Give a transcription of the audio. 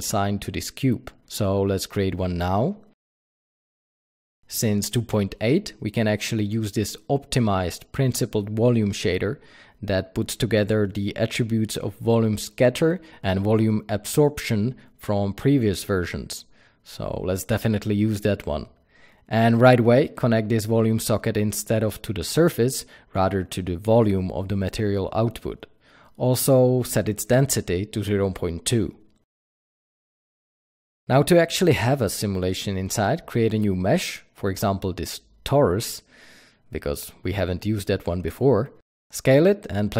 assigned to this cube. So let's create one now. Since 2.8, we can actually use this optimized principled volume shader that puts together the attributes of volume scatter and volume absorption from previous versions. So let's definitely use that one. And right away, connect this volume socket instead of to the surface, rather to the volume of the material output. Also set its density to 0.2. Now to actually have a simulation inside, create a new mesh, for example this torus, because we haven't used that one before. Scale it and place